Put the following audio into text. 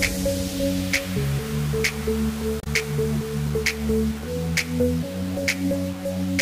(no speech)